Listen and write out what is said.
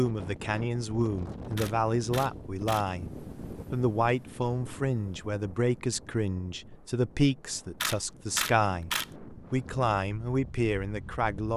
Of the canyon's womb, in the valley's lap we lie, from the white foam fringe where the breakers cringe to the peaks that tusk the sky. We climb and we peer in the crag